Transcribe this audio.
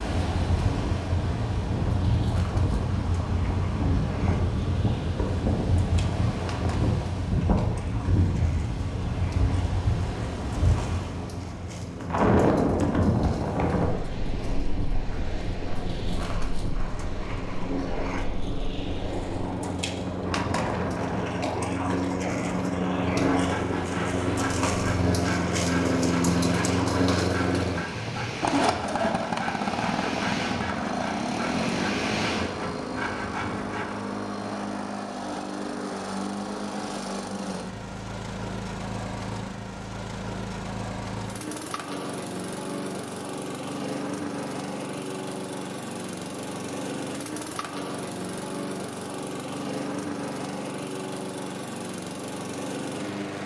(no speech)